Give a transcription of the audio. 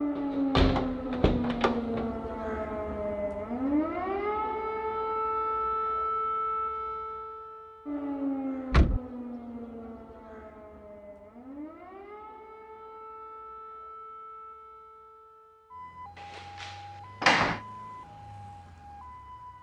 (no speech)